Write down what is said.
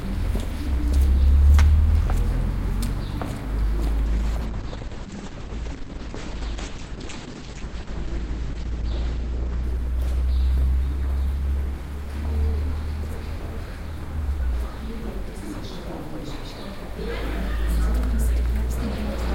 (no speech)